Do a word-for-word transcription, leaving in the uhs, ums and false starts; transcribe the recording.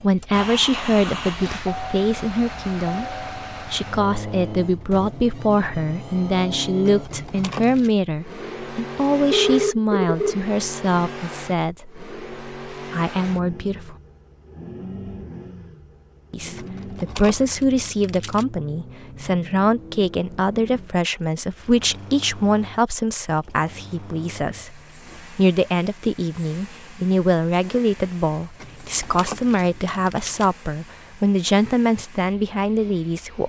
Whenever she heard of a beautiful face in her kingdom, she caused it to be brought before her, and then she looked in her mirror, and always she smiled to herself and said, "I am more beautiful." The persons who received the company send round cake and other refreshments, of which each one helps himself as he pleases. Near the end of the evening, in a well-regulated ball, it is customary to have a supper, when the gentlemen stand behind the ladies who